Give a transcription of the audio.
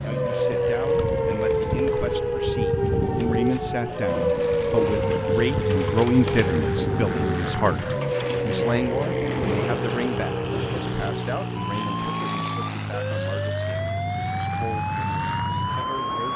You sit down and let the inquest proceed. Raymond sat down, but with a great and growing bitterness filling his heart. Miss Langmore, you may have the ring back. It was passed out, and Raymond took it and slipped it back on Margaret's hand, which was cold and warm. Keller rose